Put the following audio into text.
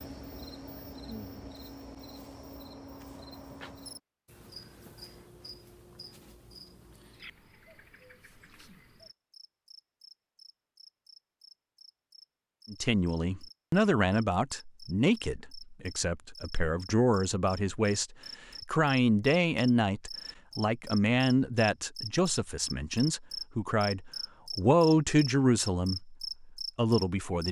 Continually. Another ran about naked, except a pair of drawers about his waist, crying day and night, like a man that Josephus mentions, who cried, "Woe to Jerusalem," a little before the